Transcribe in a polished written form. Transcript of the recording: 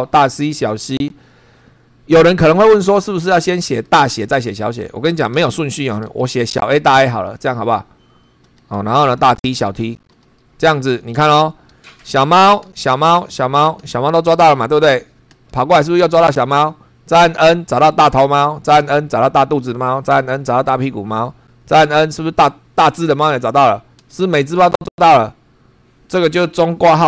大 C 小 c。有人可能会问说，是不是要先写大写再写小写？我跟你讲，没有顺序哦，我写小 a 大 A 好了，这样好不好？哦，然后呢，大 T 小 t， 这样子你看哦，小猫都抓到了嘛，对不对？跑过来是不是又抓到小猫？再按 N 找到大头猫，再按 N 找到大肚子的猫，再按 N 找到大屁股猫，再按 N 是不是大只的猫也找到了？是不是每只猫都抓到了？这个就是中挂号